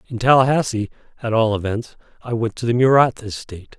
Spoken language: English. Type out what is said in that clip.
In Tallahassee, at all events, I went to the Murat estate.